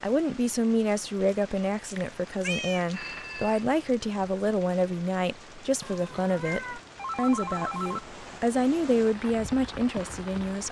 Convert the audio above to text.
I wouldn't be so mean as to rig up an accident for Cousin Anne, though I'd like her to have a little one every night, just for the fun of it. Friends about you, as I knew they would be as much interested in you as